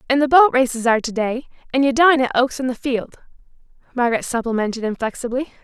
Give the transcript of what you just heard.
And the boat races are today, and you dine at Oaks in the Field," Margaret supplemented inflexibly.